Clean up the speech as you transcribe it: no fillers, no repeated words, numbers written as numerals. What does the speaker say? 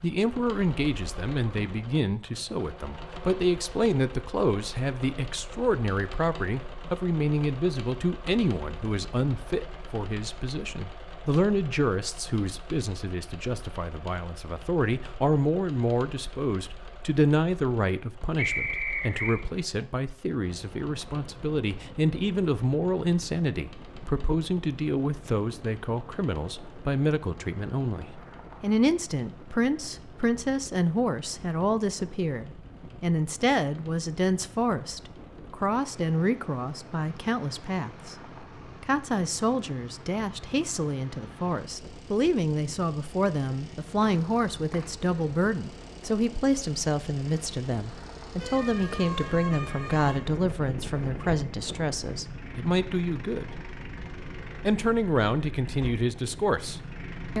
The Emperor engages them and they begin to sew with them, but they explain that the clothes have the extraordinary property of remaining invisible to anyone who is unfit for his position. The learned jurists, whose business it is to justify the violence of authority, are more and more disposed to deny the right of punishment, and to replace it by theories of irresponsibility and even of moral insanity, proposing to deal with those they call criminals by medical treatment only. In an instant, prince, princess, and horse had all disappeared, and instead was a dense forest, crossed and recrossed by countless paths. Katsai's soldiers dashed hastily into the forest, believing they saw before them the flying horse with its double burden. So he placed himself in the midst of them, and told them he came to bring them from God a deliverance from their present distresses. It might do you good. And turning round, he continued his discourse.